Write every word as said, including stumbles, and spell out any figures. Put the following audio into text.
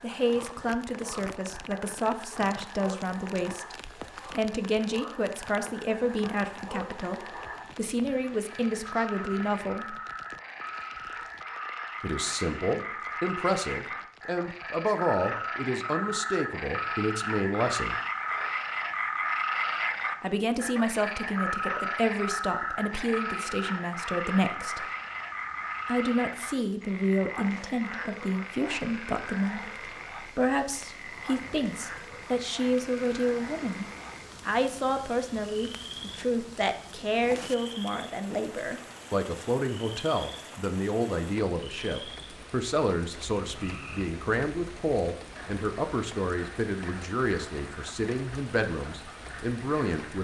The haze clung to the surface like a soft sash does round the waist, and to Genji, who had scarcely ever been out of the capital, the scenery was indescribably novel. It is simple, impressive, and, above all, it is unmistakable in its main lesson. I began to see myself taking a ticket at every stop and appealing to the station master at the next. I do not see the real intent of the infusion, thought the man. Perhaps he thinks that she is already a woman. I saw personally the truth that care kills more than labor. Like a floating hotel, than the old ideal of a ship. Her cellars, so to speak, being crammed with coal, and her upper stories fitted luxuriously for sitting and bedrooms, and brilliant with